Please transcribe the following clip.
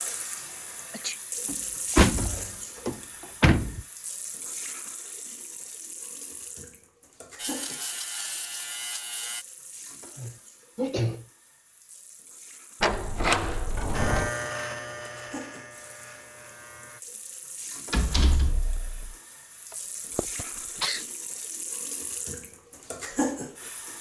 (no speech)